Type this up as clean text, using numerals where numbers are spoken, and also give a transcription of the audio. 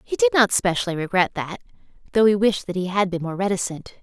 He did not specially regret that, though he wished that he had been more reticent.